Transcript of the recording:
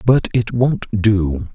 But it won't do.